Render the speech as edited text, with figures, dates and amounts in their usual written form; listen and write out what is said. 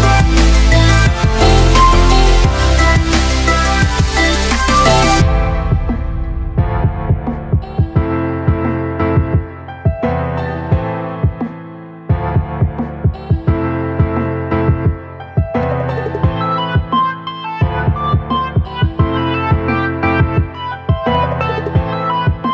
(no speech)